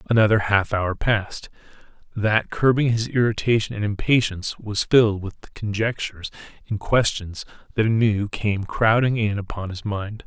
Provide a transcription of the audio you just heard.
Another half-hour passed. That, curbing his irritation and impatience, was filled with the conjectures and questions that anew came crowding in upon his mind.